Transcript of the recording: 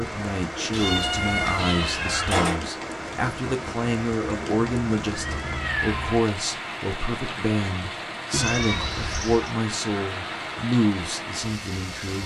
night chills to my eyes the stars. After the clangor of organ majestic, or chorus, or perfect band, silent athwart my soul, moves the symphony true.